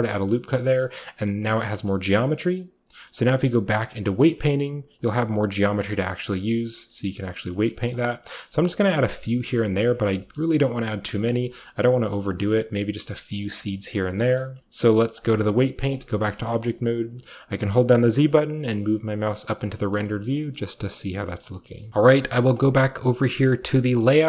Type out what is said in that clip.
to add a loop cut there, and now it has more geometry. So now if you go back into weight painting, you'll have more geometry to actually use, so you can actually weight paint that. So I'm just going to add a few here and there, but I really don't want to add too many. I don't want to overdo it, maybe just a few seeds here and there. So let's go to the weight paint, go back to object mode. I can hold down the Z button and move my mouse up into the rendered view just to see how that's looking. All right, I will go back over here to the layout.